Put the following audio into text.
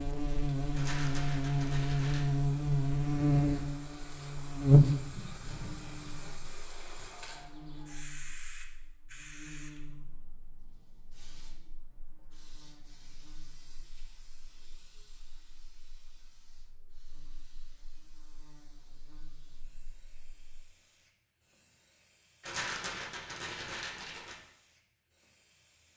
(no speech)